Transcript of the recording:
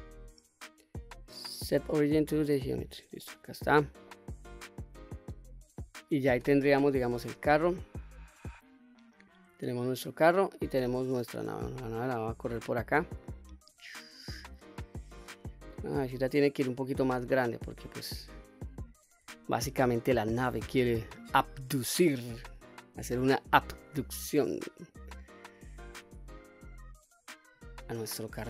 Set Origin to the Geometry. Listo, acá está. Y ya ahí tendríamos, digamos, el carro. Tenemos nuestro carro y tenemos nuestra nave. La nave la va a correr por acá. Aquí la tiene que ir un poquito más grande porque pues básicamente la nave quiere abducir, hacer una abducción a nuestro carro.